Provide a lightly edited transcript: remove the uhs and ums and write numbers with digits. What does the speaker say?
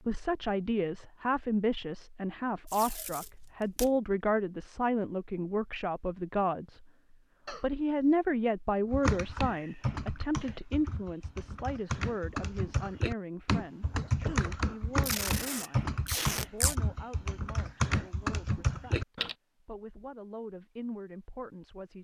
With such ideas, half ambitious and half awestruck, had Bold regarded the silent-looking workshop of the gods. But he had never yet by word or sign attempted to influence the slightest word of his unerring friend. True, he wore no ermine, he bore no outward marks of the world's respect. But with what a load of inward importance was he